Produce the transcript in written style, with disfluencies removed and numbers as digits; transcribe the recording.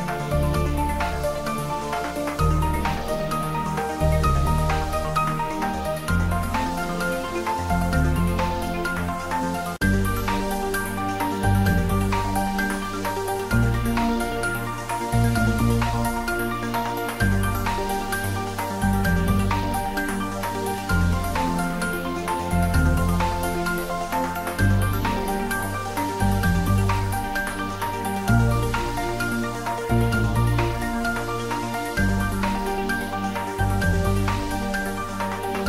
(no speech)